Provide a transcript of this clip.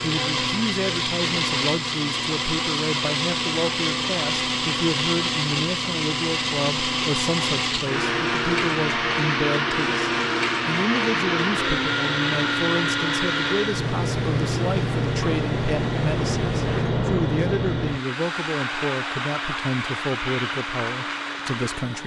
He would refuse advertisements of luxuries to a paper read by half the wealthier class if he had heard in the National Liberal Club or some such place that the paper was in bad taste. An individual newspaper owner might, for instance, have the greatest possible dislike for the trade in patent medicines. True, the editor being revocable and poor could not pretend to full political power to this country.